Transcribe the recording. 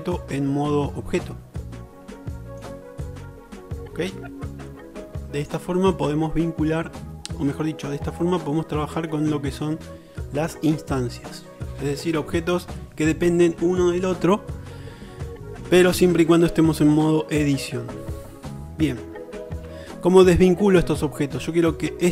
en modo objeto. ¿Ok? De esta forma podemos vincular, o mejor dicho, de esta forma podemos trabajar con lo que son las instancias. Es decir, objetos que dependen uno del otro, pero siempre y cuando estemos en modo edición. Bien. ¿Cómo desvinculo estos objetos? Yo quiero que